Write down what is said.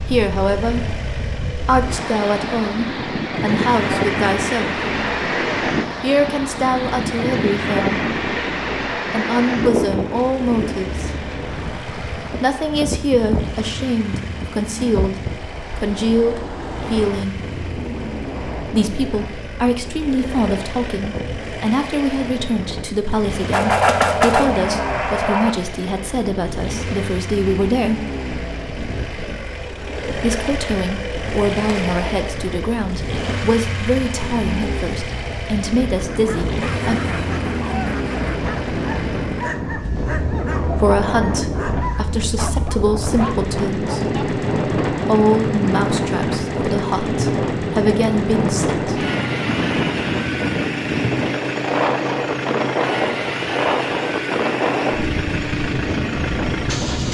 Here, however, art thou at home, unhoused with thyself. Here canst thou utter every thought, and unbosom all motives. Nothing is here ashamed, concealed, congealed, healing. These people are extremely fond of talking, and after we had returned to the palace again, they told us what Her Majesty had said about us the first day we were there. This kowtowing, or bowing our heads to the ground, was very tiring at first, and made us dizzy. For a hunt after susceptible simpletons, all mousetraps for the hunt have again been set.